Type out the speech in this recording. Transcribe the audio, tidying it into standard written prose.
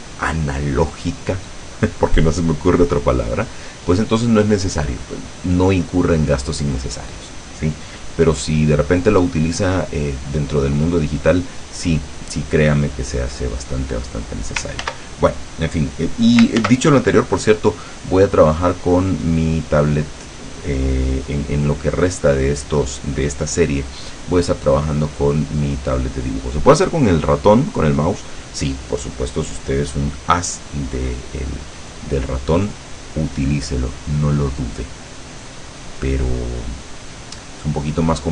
analógica, porque no se me ocurre otra palabra, pues entonces no es necesario, pues, no incurre en gastos innecesarios, ¿sí? Pero si de repente lo utiliza dentro del mundo digital, sí, créame que se hace bastante necesario. Bueno, en fin, y dicho lo anterior, por cierto, voy a trabajar con mi tablet en lo que resta de esta serie. Voy a estar trabajando con mi tablet de dibujo. ¿Se puede hacer con el ratón, con el mouse? Sí, por supuesto. Si usted es un as del ratón, utilícelo, no lo dude. Pero es un poquito más complicado.